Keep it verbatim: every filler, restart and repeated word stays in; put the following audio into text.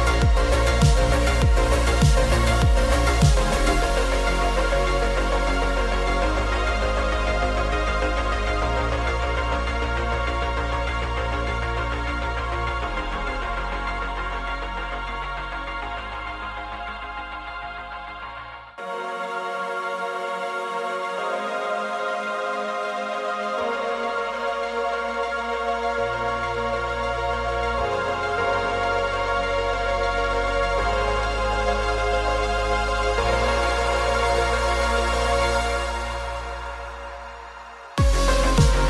(no speech)